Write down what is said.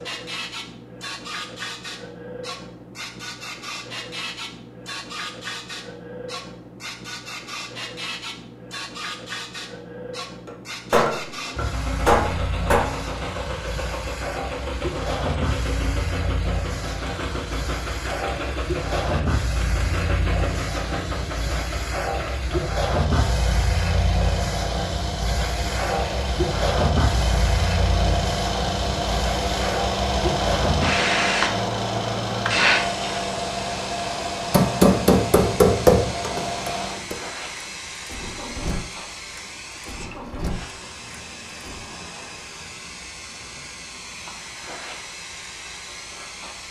(no speech)